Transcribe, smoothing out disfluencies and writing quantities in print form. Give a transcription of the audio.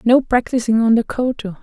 No practicing on the koto.